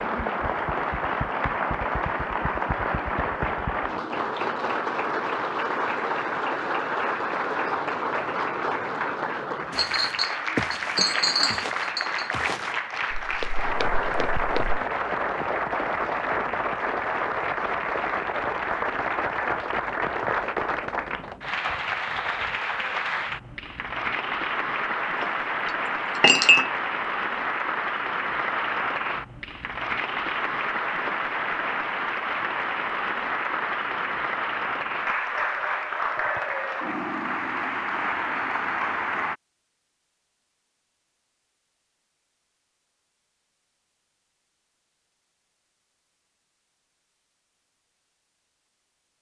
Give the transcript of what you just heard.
(no speech)